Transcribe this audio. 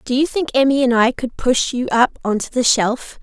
Do you think Emmy and I could push you up onto the shelf?